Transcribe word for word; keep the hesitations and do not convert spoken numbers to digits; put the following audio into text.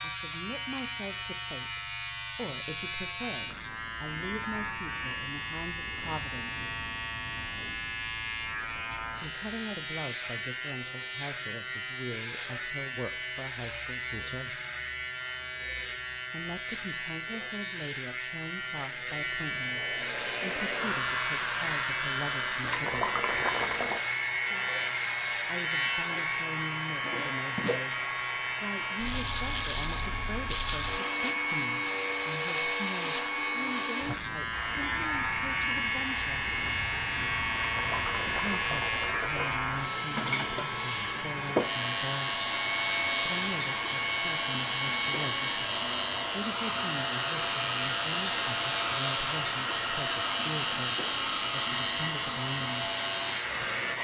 I submit myself to fate, or, if you prefer it, I leave my future in the hands of Providence. I'm cutting out a blouse by differential calculus is really uphill work for a high school teacher. I met the cantankerous old lady at Charing Cross by appointment and proceeded to take charge of her luggage and tickets. I was a banter in your midst in those days. Why, you yourself were almost afraid at first to speak to me. I heard small, screwed-in types simply in search of adventure. I can't help but picture a Martian winter with sailors on board, but I noticed that crossing the Hellish Atlantic would be deemed risky in Jane's efforts to gain possession of the precious jewel case before she descended to Glenmore.